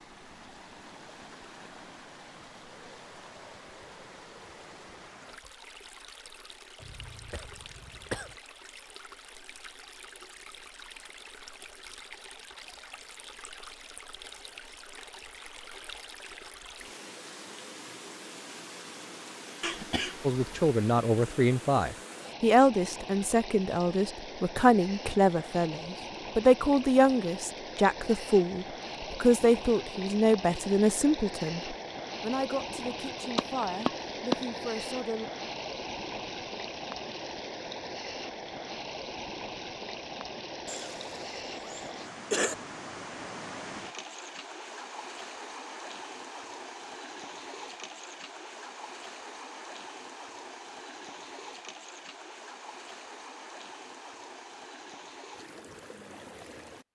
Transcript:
With children not over 3 and 5. The eldest and second eldest were cunning, clever fellows, but they called the youngest Jack the Fool, because they thought he was no better than a simpleton. When I got to the kitchen fire, looking for a sodden...